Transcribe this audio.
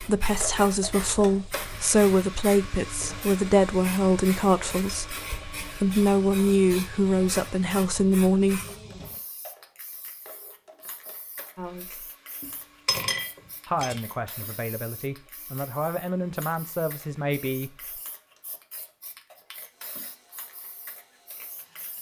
The pest houses were full, so were the plague pits, where the dead were hurled in cartfuls, and no one knew who rose up in health in the morning. Tired in the question of availability, and that however eminent a man's services may be,